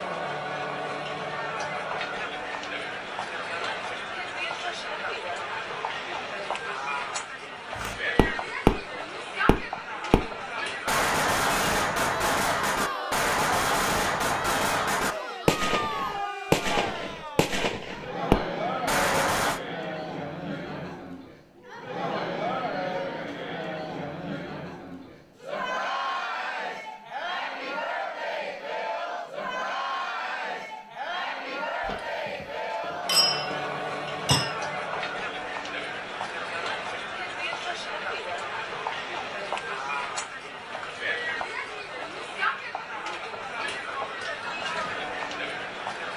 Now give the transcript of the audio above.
(no speech)